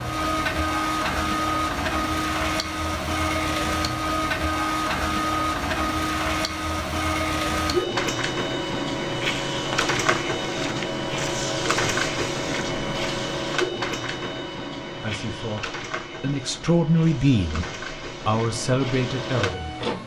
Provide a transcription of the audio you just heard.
As you thought, an extraordinary being, our celebrated Elvin.